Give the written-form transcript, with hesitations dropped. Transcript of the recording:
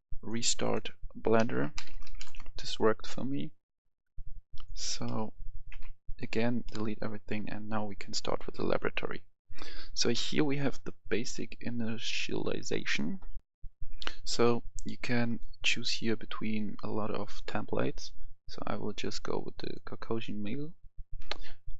restart Blender. This worked for me. So again, delete everything, and now we can start with the laboratory. So here we have the basic initialization. So you can choose here between a lot of templates. So I will just go with the Caucasian male.